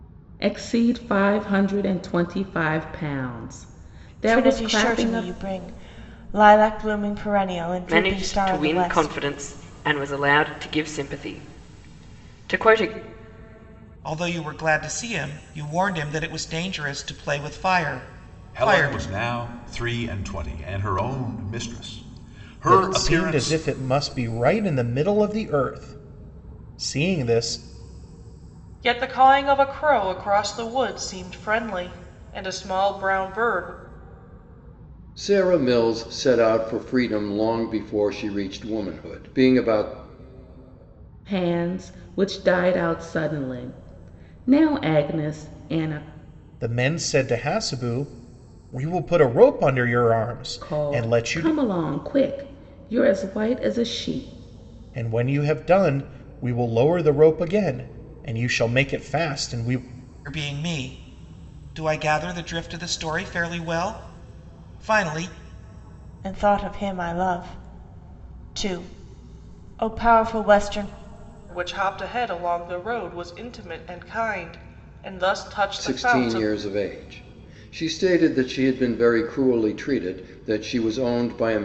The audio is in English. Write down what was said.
Exceed 525 pounds. There was clapping of... you bring, lilac blooming perennial and drooping star in the west. Managed to win confidence and was allowed to give sympathy. To quote a... Although you were glad to see him, you warned him that it was dangerous to play with fire. Helen was now 23 and her own mistress. Her appearance seemed as if it must be right in the middle of the earth. Seeing this, yet the cawing of a crow across the woods seemed friendly, and a small brown bird. Sarah Mills set out for freedom long before she reached womanhood, being about hands which died out suddenly. Now Agnes, Anna. The men said to Hassebu, "We will put a rope under your arms and let you come along quick. You're as white as a sheet. And when you have done, we will lower the rope again, and you shall make it fast, and we..." Being me. Do I gather the drift of the story fairly well? Finally, and thought of him I love. 2. O powerful western, which hopped ahead along the road, was intimate and kind, and thus touched the 16 years of age. She stated that she had been very cruelly treated, that she was owned by a